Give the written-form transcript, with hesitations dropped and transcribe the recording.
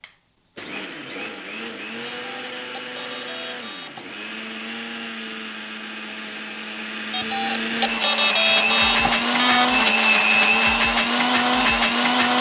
(no speech)